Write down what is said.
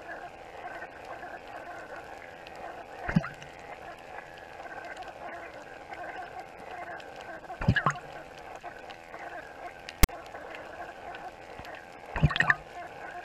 (no speech)